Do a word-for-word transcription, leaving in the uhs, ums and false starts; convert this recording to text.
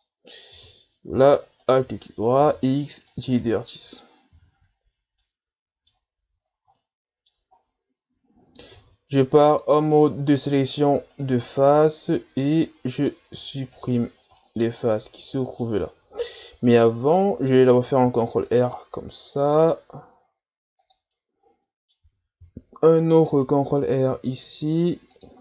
Là, Alt et clic droit, X, J D Artist. Je pars en mode de sélection de face et je supprime les faces qui se trouvent là. Mais avant, je vais d'abord faire un contrôle R comme ça. Un autre contrôle R ici.